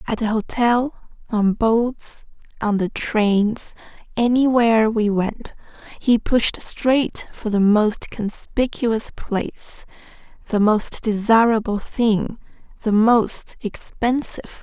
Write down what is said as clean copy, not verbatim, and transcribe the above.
at the hotel, on boats, on the trains, anywhere we went. He pushed straight for the most conspicuous place, the most desirable thing, the most expensive